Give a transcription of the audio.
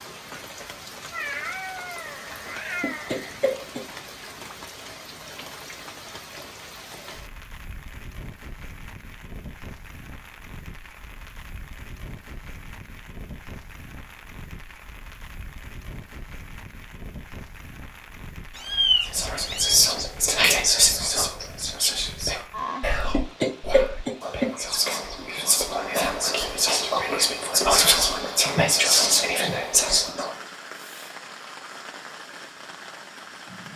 (no speech)